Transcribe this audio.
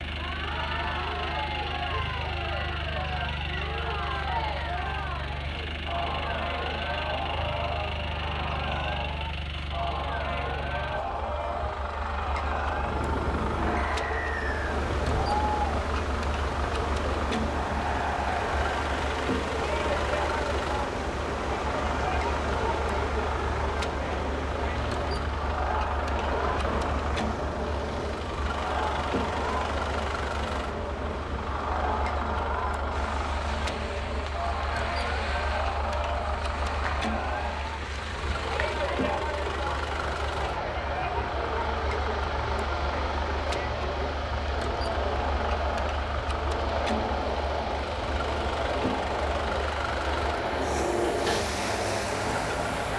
(no speech)